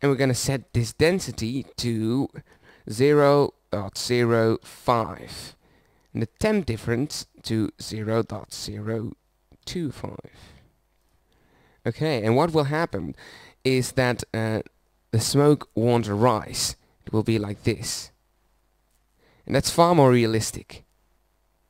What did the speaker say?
and we're going to set this density to 0.05 and the temp difference to 0.025. Okay, and what will happen is that the smoke won't rise. It will be like this. And that's far more realistic.